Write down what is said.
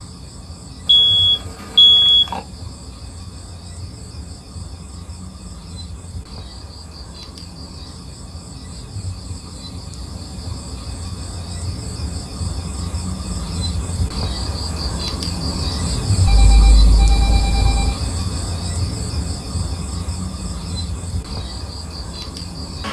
(no speech)